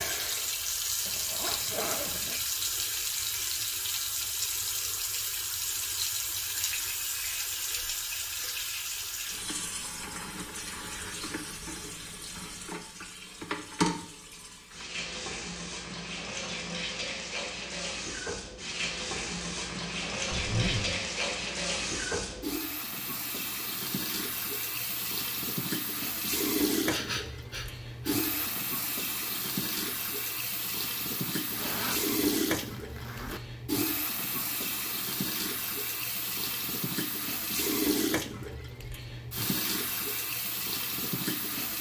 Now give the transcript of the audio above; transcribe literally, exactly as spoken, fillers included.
(no speech)